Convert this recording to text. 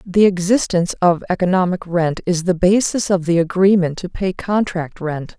The existence of economic rent is the basis of the agreement to pay contract rent.